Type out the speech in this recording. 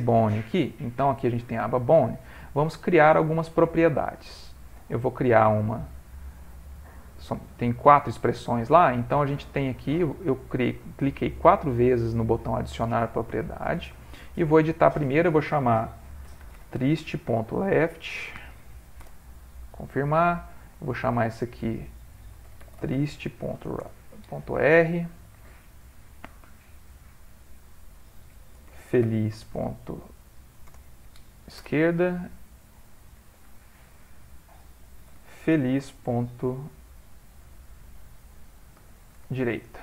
Bone aqui, então aqui a gente tem a aba Bone. Vamos criar algumas propriedades. Eu vou criar uma... Tem 4 expressões lá, então a gente tem aqui, eu cliquei 4 vezes no botão adicionar propriedade e vou editar primeiro, eu vou chamar triste.left, confirmar, eu vou chamar isso aqui triste.r, feliz.esquerda, feliz.direita.